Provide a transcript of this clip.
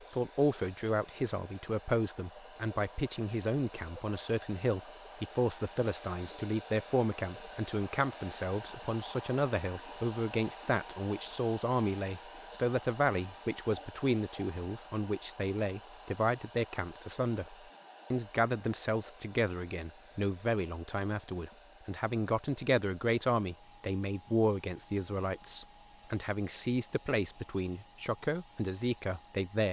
Saul also drew out his army to oppose them, and by pitching his own camp on a certain hill, he forced the Philistines to leave their former camp and to encamp themselves upon such another hill over against that on which Saul's army lay, so that a valley, which was between the two hills on which they lay, divided their camps asunder. The Philistines gathered themselves together again no very long time afterward, and having gotten together a great army, they made war against the Israelites. And having seized the place between Shochoh and Azekah, they there